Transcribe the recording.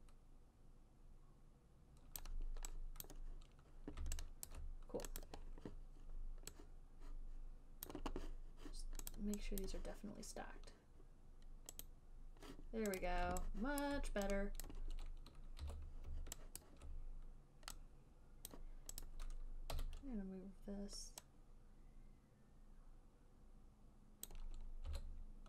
Cool. Just make sure these are definitely stacked. There we go. Much better. I'm gonna move this.